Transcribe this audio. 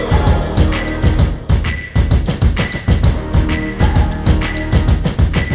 (no speech)